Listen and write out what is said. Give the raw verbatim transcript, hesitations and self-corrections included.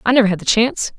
I never had the chance.